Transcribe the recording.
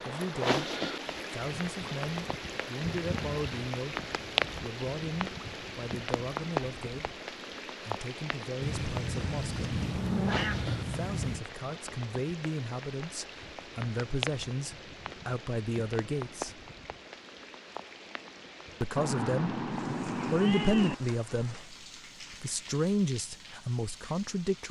Every day, thousands of men wounded at Borodino were brought in by the Daraganilov gate and taken to various parts of Moscow. Thousands of carts conveyed the inhabitants and their possessions out by the other gates. Because of them, or independently of them, the strangest and most contradictory